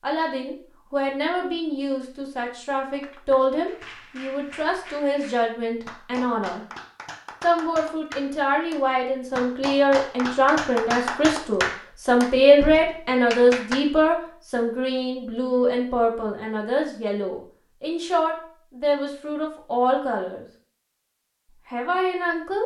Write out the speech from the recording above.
Aladdin, who had never been used to such traffic, told him he would trust to his judgment and honor. Some bore fruit entirely white and some clear and transparent as crystal, some pale red and others deeper, some green, blue, and purple, and others yellow. In short, there was fruit of all colors. Have I an uncle?